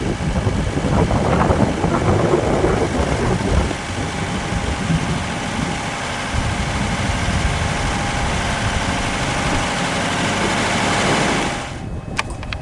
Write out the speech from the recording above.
(no speech)